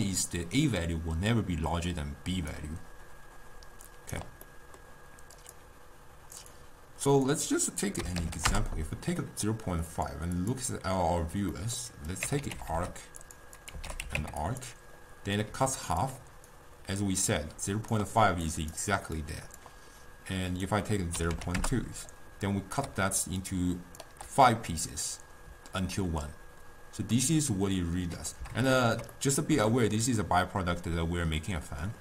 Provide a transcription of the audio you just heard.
is the A value will never be larger than B value. Okay. So let's just take an example. If we take a 0.5 and look at our viewers, let's take an arc and arc, then it cuts half. As we said, 0.5 is exactly that. And if I take 0.2, then we cut that into 5 pieces until 1. So this is what it really does. And just to be aware, this is a byproduct that we're making a fan.